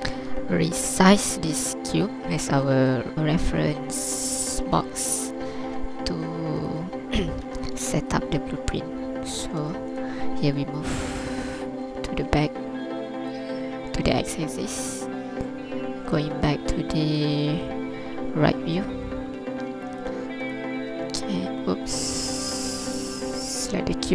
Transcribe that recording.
resize this cube as our reference box to set up the blueprint. So here we move to the back to the x-axis, going back to the right view. Okay, oops, select the cube.